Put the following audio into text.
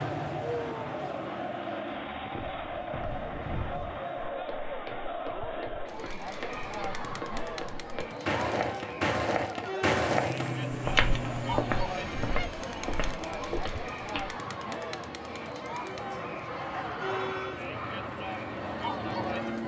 (no speech)